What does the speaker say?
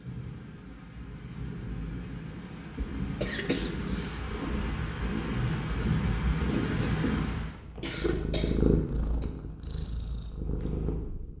(no speech)